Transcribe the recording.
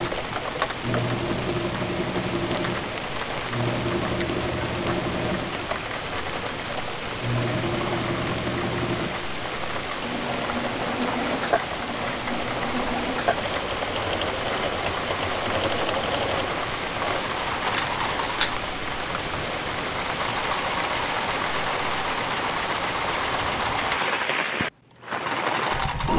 (no speech)